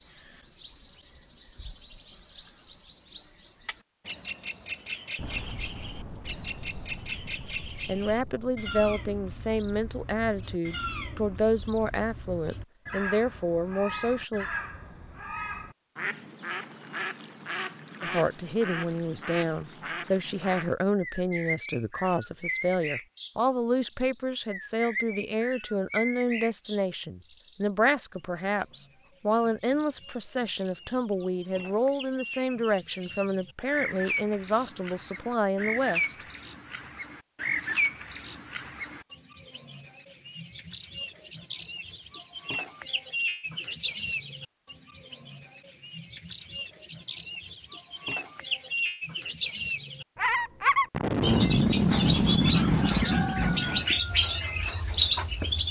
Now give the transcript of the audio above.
and rapidly developing the same mental attitude toward those more affluent and therefore more socially heart to hit him when he was down, though she had her own opinion as to the cause of his failure. All the loose papers had sailed through the air to an unknown destination, Nebraska perhaps, while an endless procession of tumbleweed had rolled in the same direction from an apparently inexhaustible supply in the west.